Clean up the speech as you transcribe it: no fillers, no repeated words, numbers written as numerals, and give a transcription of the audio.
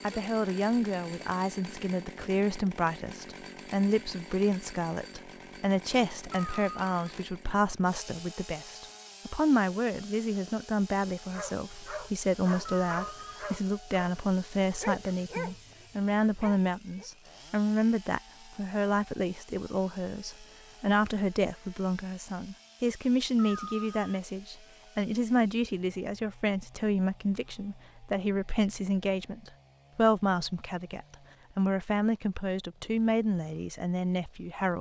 I beheld a young girl with eyes and skin of the clearest and brightest, and lips of brilliant scarlet, and a chest and pair of arms which would pass muster with the best. "Upon my word, Lizzie has not done badly for herself," he said almost aloud, as he looked down upon the fair sight beneath him, and round upon the mountains, and remembered that, for her life at least, it was all hers, and after her death would belong to her son. "He has commissioned me to give you that message, and it is my duty, Lizzie, as your friend, to tell you my conviction that he repents his engagement." 12 miles from Caddagat, and were a family composed of 2 maiden ladies and their nephew Harold.